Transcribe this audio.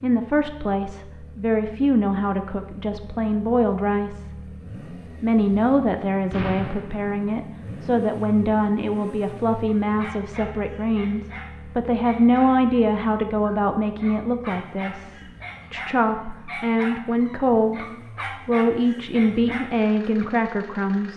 In the first place, very few know how to cook just plain boiled rice. Many know that there is a way of preparing it, so that when done it will be a fluffy mass of separate grains, but they have no idea how to go about making it look like this. Chop, and, when cold, roll each in beaten egg and cracker crumbs.